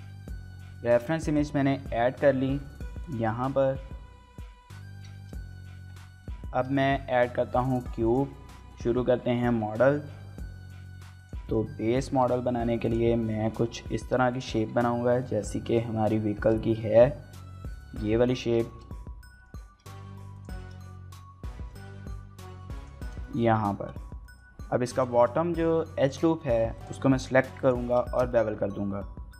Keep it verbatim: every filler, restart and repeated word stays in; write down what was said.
Reference image मैंने add कर ली यहाँ पर। अब मैं ऐड करता हूँ क्यूब। शुरू करते हैं मॉडल। तो बेस मॉडल बनाने के लिए मैं कुछ इस तरह की शेप बनाऊँगा जैसी कि हमारी व्हीकल की है, ये वाली शेप यहाँ पर। अब इसका बॉटम जो एज लूप है उसको मैं सिलेक्ट करूँगा और बेवल कर दूँगा।